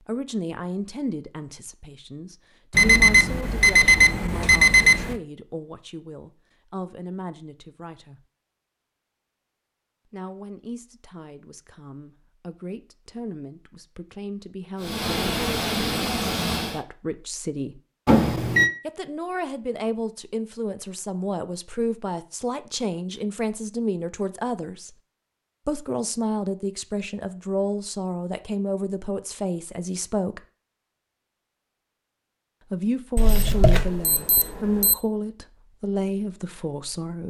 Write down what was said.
Originally, I intended Anticipations to be my sole digression in my art of trade, or what you will, of an imaginative writer. Now, when Eastertide was come, a great tournament was proclaimed to be held in that rich city. Yet that Nora had been able to influence her somewhat was proved by a slight change in Frances' demeanor towards others. Both girls smiled at the expression of droll sorrow that came over the poet's face as he spoke. Of you four I shall make a lay, and will call it the Lay of the Four Sorrows.